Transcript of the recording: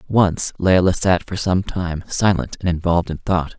Once, Layla sat for some time, silent and involved in thought.